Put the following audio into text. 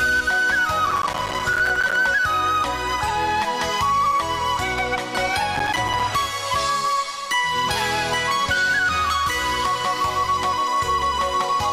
(no speech)